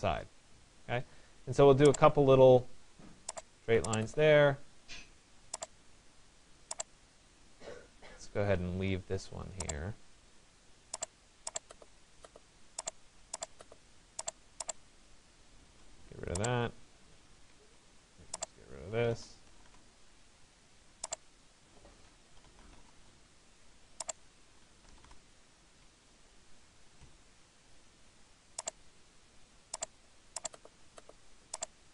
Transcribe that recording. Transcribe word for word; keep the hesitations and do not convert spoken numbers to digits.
side. Okay? And so we'll do a couple little straight lines there. Let's go ahead and leave this one here. Get rid of that. Let's get rid of this.